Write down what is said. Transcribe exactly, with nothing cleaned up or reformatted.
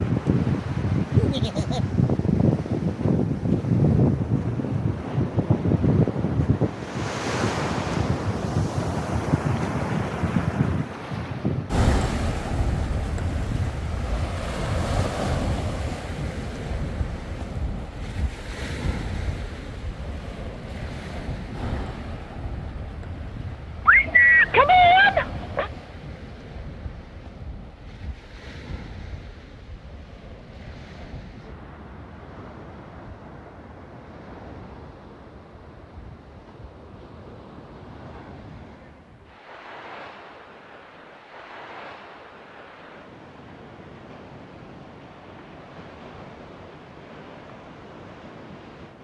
(no speech)